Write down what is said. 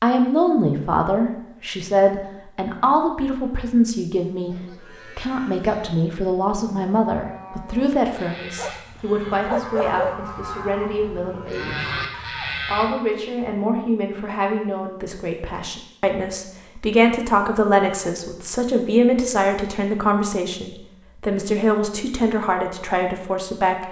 "I am lonely, father," she said, "and all the beautiful presents you give me cannot make up to me for the loss of my mother." But through that furnace he would fight his way out into the serenity of middle age, all the richer and more human for having known this great passion. Brightness began to talk of the Lennoxes with such a vehement desire to turn the conversation that Mr. Hale was too tender hearted to try to force it back.